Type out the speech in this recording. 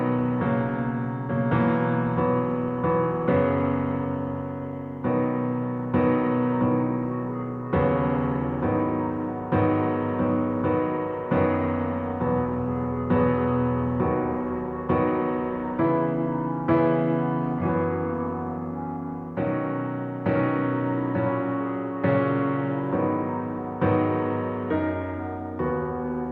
(no speech)